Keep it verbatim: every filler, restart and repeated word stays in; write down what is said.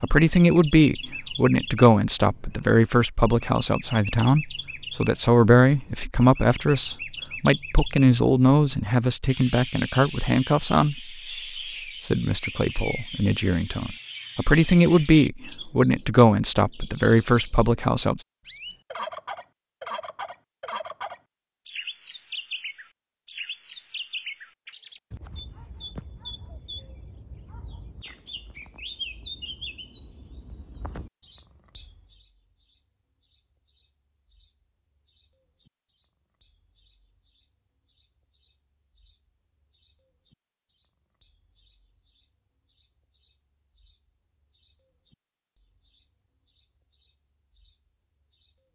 A pretty thing it would be, wouldn't it, to go and stop at the very first public house outside the town, so that Sowerberry, if he come up after us, might poke in his old nose and have us taken back in a cart with handcuffs on?" said Mister Claypole in a jeering tone. "A pretty thing it would be, wouldn't it, to go and stop at the very first public house outside."